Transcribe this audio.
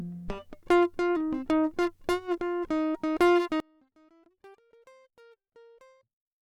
(no speech)